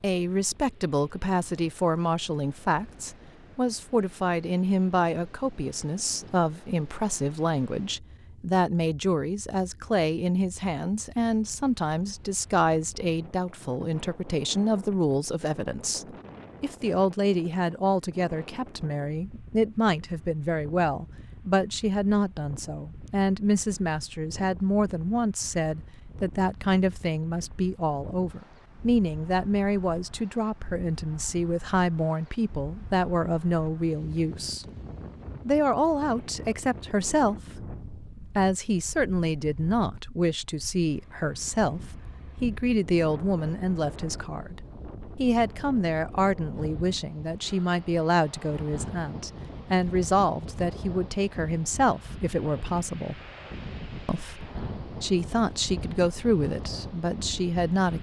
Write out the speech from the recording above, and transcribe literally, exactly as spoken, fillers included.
A respectable capacity for marshalling facts was fortified in him by a copiousness of impressive language that made juries as clay in his hands and sometimes disguised a doubtful interpretation of the rules of evidence. If the old lady had altogether kept Mary, it might have been very well, but she had not done so, and Missus Masters had more than once said that that kind of thing must be all over, meaning that Mary was to drop her intimacy with high-born people that were of no real use. "They are all out except herself." As he certainly did not wish to see herself, he greeted the old woman and left his card. He had come there ardently wishing that she might be allowed to go to his aunt, and resolved that he would take her himself if it were possible. She thought she could go through with it, but she had not